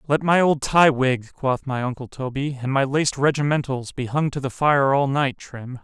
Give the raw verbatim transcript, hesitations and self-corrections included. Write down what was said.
"Let my old tie wig," quoth my Uncle Toby, "and my laced regimentals be hung to the fire all night, Trim.